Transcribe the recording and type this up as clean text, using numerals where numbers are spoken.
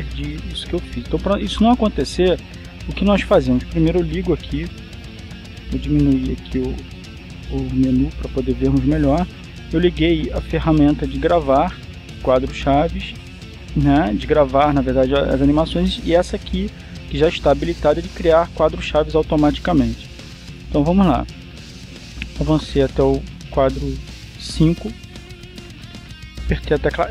Isso que eu fiz. Então, para isso não acontecer, o que nós fazemos? Primeiro eu ligo aqui, vou diminuir aqui o menu para poder vermos melhor. Eu liguei a ferramenta de gravar, quadro chaves, né, de gravar, na verdade, as animações, e essa aqui que já está habilitada de criar quadro chaves automaticamente. Então vamos lá. Avancei até o quadro 5, apertei a tecla